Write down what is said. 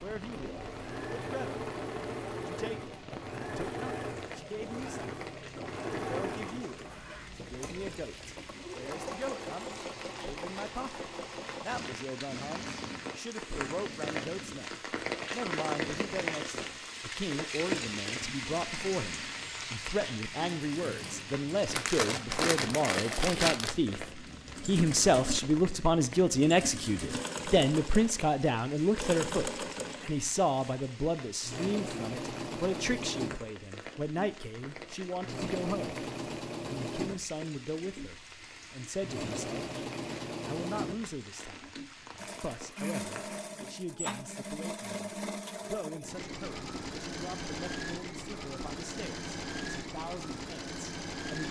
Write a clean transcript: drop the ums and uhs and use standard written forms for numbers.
Where have you been? Where's Greta? Did you take it? I took nothing. She gave me something. What did I give you? She gave me a goat. Where's the goat, Hans? Over in my pocket. That was ill done, Hans. You should have put a rope round the goat's neck. Never mind, we'll do better next time. The king ordered the man to be brought before him. He threatened with angry words that unless he could, before the morrow, point out the thief, he himself should be looked upon as guilty and executed. Then the prince got down and looked at her foot, and he saw by the blood that streamed from it what a trick she had played him. When night came, she wanted to go home, and the king's son would go with her, and said to himself, I will not lose her this time. But, however, she again slipped away from him, though in such a hurry, she dropped the left-hand sleeper by the stairs, 1,000 pence, and the